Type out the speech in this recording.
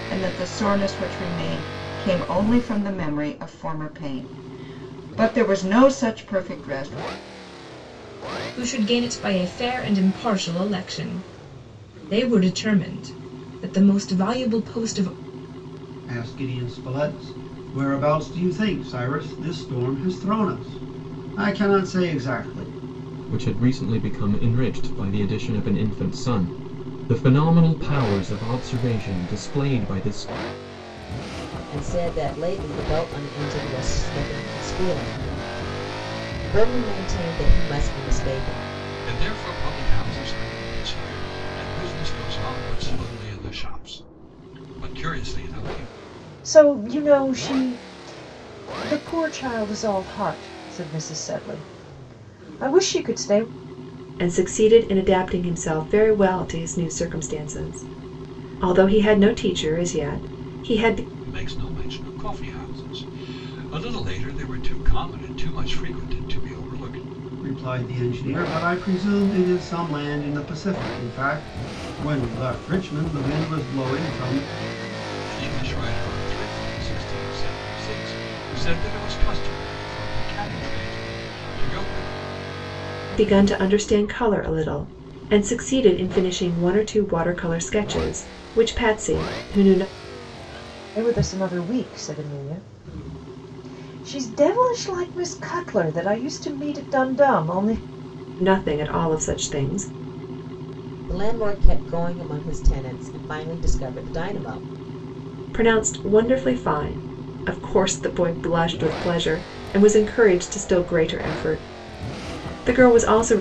and that the soreness which remained came only from the memory of former pain. But there was no such perfect rest. Who should gain it by a fair and impartial election. They were determined that the most valuable post of... asked Gideon Spilett. Whereabouts do you think, Cyrus, this storm has thrown us? I cannot say exactly. Which had recently become enriched by the addition of an infant son. The phenomenal powers of observation displayed by this... and said that lately the boatman engine was slipping and squealing. Bergman maintained that he must be mistaken. And therefore public houses are units here, and business goes on but smoothly in the shops. But curiously enough... So, you know, the poor child is all heart, said Mrs. Sedley. I wish she could stay... and succeeded in adapting himself very well to his new circumstances. Although he had no teacher as yet, he had... makes no mention of coffee houses. A little later they were too common and too much frequented to be overlooked, replied the engineer, but I presume it is some land in the Pacific. In fact, when we left Richmond, the wind was blowing from... The English writer on Thrift in 1676 said that it was customary for the cattle trade to go with... begun to understand color a little, and succeeded in finishing 1 or 2 watercolor sketches, which Patsy, who knew Stay with us another week, said Amelia. She's devilish like Miss Cutler that I used to meet at Dum-Dum, only... nothing at all of such things. The landlord kept going among his tenants and finally discovered the dynamo. Pronounced wonderfully fine. Of course the boy blushed with pleasure and was encouraged to still greater effort. The girl was also